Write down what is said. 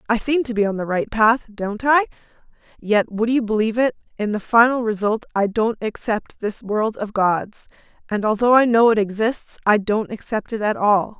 I seem to be on the right path, don't I? Yet, would you believe it? In the final result, I don't accept this world of gods. And although I know it exists, I don't accept it at all.